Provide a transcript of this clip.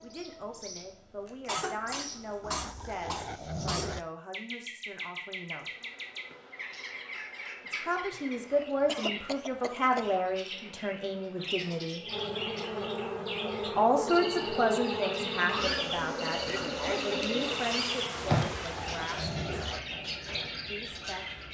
We didn't open it, but we are dying to know what it says. Right, Joe. Have you and your sister an offering enough? It's proper to use good words and improve your vocabulary, returned Amy with dignity. All sorts of pleasant things happened about that dinner, with new friendships flourished like grass in the spring. We respect